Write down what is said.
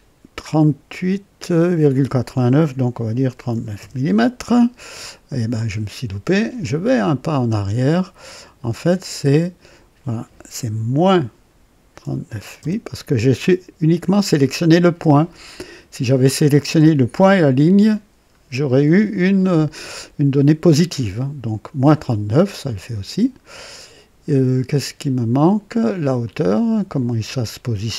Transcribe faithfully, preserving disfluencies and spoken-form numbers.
trente-huit virgule quatre-vingt-neuf, donc on va dire trente-neuf millimètres. Et ben je me suis loupé, je vais un pas en arrière. En fait c'est voilà, c'est moins trente-neuf, oui, parce que j'ai uniquement sélectionné le point. Si j'avais sélectionné le point et la ligne, j'aurais eu une, une donnée positive. Donc moins trente-neuf, ça le fait aussi. Euh, Qu'est-ce qui me manque? La hauteur, comment ça se positionne?